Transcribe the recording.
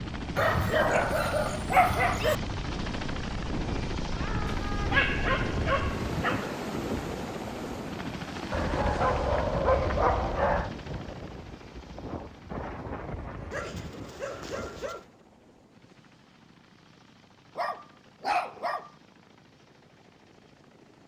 (no speech)